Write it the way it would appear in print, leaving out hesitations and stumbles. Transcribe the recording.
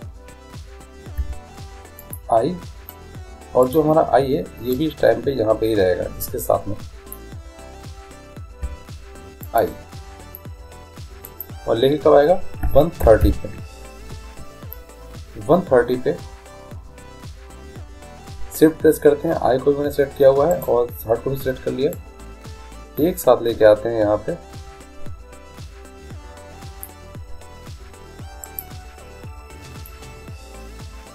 आई, और जो हमारा आई है ये भी इस टाइम पे यहाँ पे ही रहेगा इसके साथ में आई, और लेके कब आएगा 130 पे। 130 पे शिफ्ट प्रेस करते हैं, आई को भी मैंने सेलेक्ट किया हुआ है और हार्ट को भी सिलेक्ट कर लिया, एक साथ लेके आते हैं यहाँ पे